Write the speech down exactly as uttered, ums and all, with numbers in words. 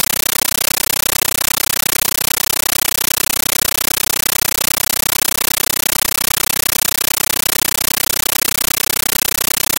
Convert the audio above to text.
(no speech)